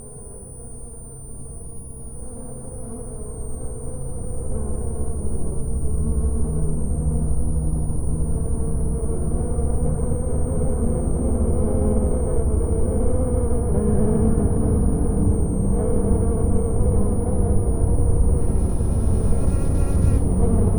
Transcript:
(no speech)